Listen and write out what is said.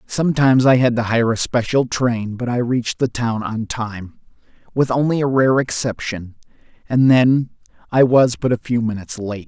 Sometimes I had to hire a special train, but I reached the town on time, with only a rare exception, and then I was but a few minutes late.